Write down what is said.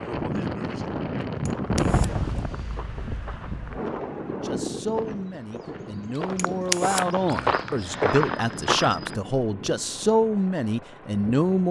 Just so many and no more allowed on. Built at the shops to hold just so many and no more.